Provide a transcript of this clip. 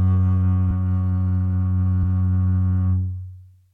(no speech)